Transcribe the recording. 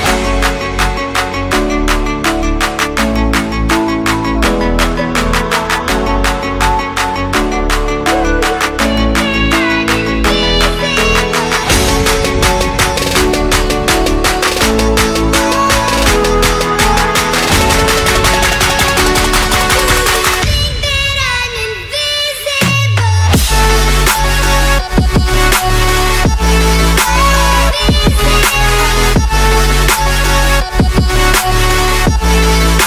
(no speech)